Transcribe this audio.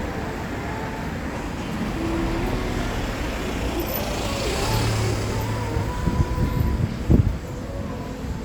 (no speech)